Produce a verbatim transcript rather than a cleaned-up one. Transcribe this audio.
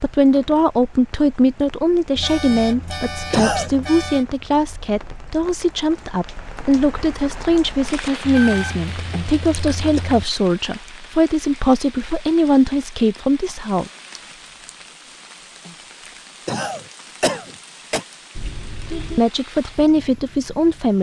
But when the door opened to admit not only the Shaggy Man, but Scraps, the Woozy and the Glass Cat, Dorothy jumped up and looked at her strange visitors in amazement. Take off those handcuffs, soldier, for it is impossible for anyone to escape from this house. Magic for the benefit of his own family.